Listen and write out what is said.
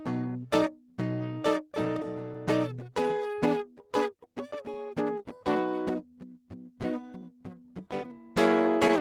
(no speech)